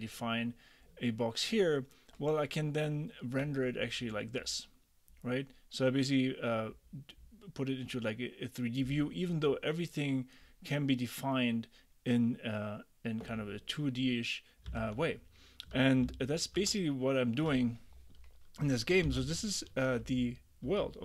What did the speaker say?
define a box here, well, I can then render it actually like this, right? So I basically put it into like a 3D view, even though everything can be defined in kind of a 2D-ish way. And that's basically what I'm doing in this game. So this is the world.